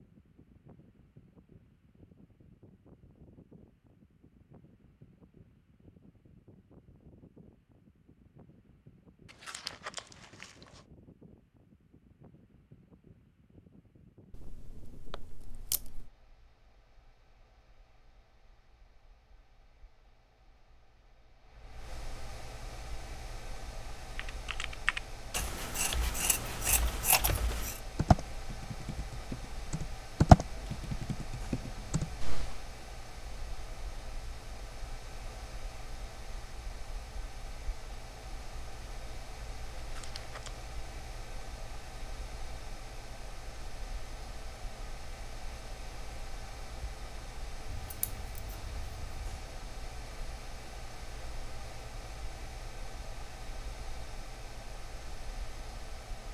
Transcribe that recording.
(no speech)